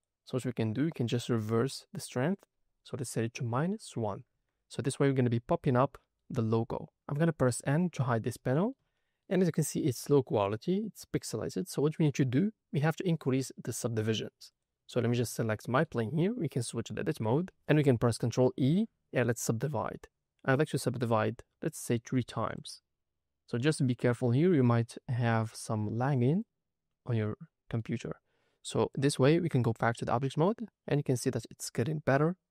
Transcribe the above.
So what we can do, we can just reverse the strength. So let's set it to -1. So this way we're going to be popping up the logo. I'm going to press N to hide this panel. And as you can see, it's low quality, it's pixelated. So what we need to do, we have to increase the subdivisions. So let me just select my plane here. We can switch to edit mode and we can press Ctrl E. Yeah, let's subdivide. I'd like to subdivide, let's say 3 times. So just be careful here. You might have some lagging on your computer. So this way we can go back to the object mode and you can see that it's getting better